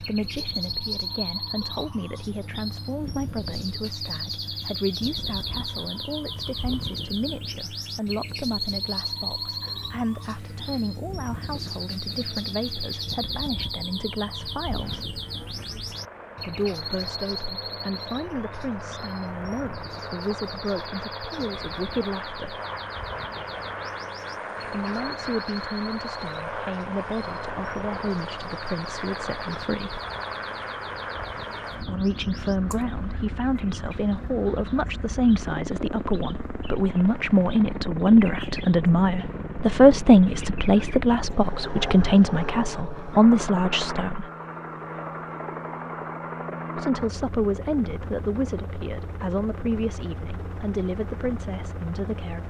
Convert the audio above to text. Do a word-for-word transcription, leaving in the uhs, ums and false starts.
The magician appeared again and told me that he had transformed my brother into a stag, had reduced our castle and all its defences to miniature and locked them up in a glass box, and, after turning all our household into different vapours, had banished them into glass phials. The door burst open, and finding the prince standing alone, the wizard broke into peals of wicked laughter. And the knights who had been turned into stone came in a body to offer their homage to the prince who had set them free. On reaching firm ground, he found himself in a hall of much the same size as the upper one, but with much more in it to wonder at and admire. The first thing is to place the glass box which contains my castle on this large stone. It was until supper was ended that the wizard appeared, as on the previous evening, and delivered the princess into the care of